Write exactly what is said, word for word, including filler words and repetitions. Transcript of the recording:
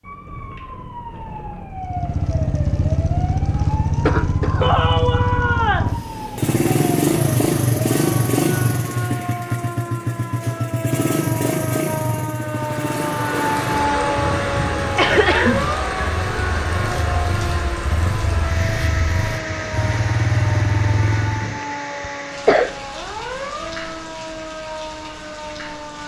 (no speech)